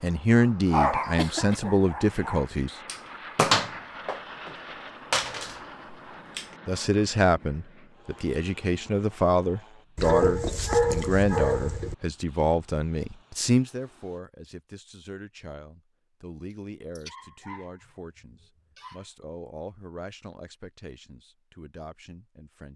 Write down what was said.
and here indeed I am sensible of difficulties. Thus it has happened that the education of the father, daughter, and granddaughter has devolved on me. It seems therefore as if this deserted child, though legally heiress to 2 large fortunes, must owe all her rational expectations to adoption and friendship.